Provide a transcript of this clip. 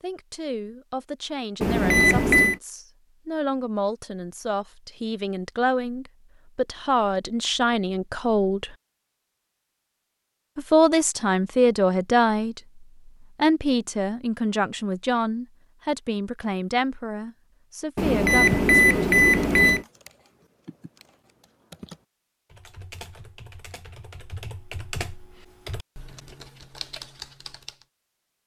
Think, too, of the change in their own substance. No longer molten and soft, heaving and glowing, but hard and shiny and cold. Before this time Theodore had died, and Peter, in conjunction with John, had been proclaimed emperor. Sophia governed his region.